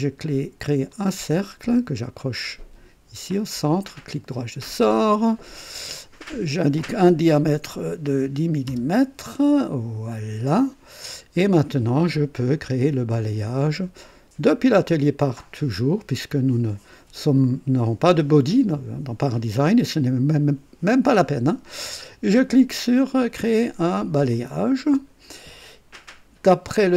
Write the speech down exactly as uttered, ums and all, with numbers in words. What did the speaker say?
Je crée un cercle que j'accroche ici au centre, clic droit, je sors. J'indique un diamètre de dix millimètres, voilà. Et maintenant, je peux créer le balayage depuis l'atelier Part toujours, puisque nous ne sommes, n'avons pas de body dans, dans Part Design, et ce n'est même, même pas la peine. Hein. Je clique sur créer un balayage. D'après le